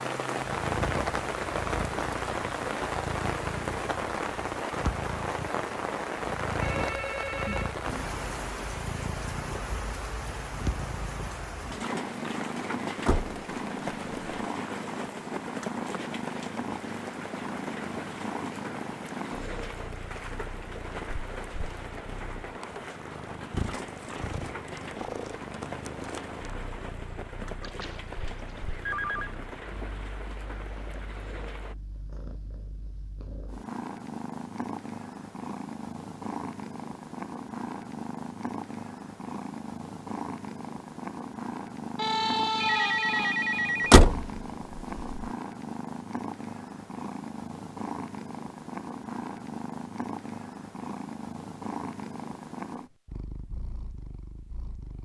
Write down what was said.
(no speech)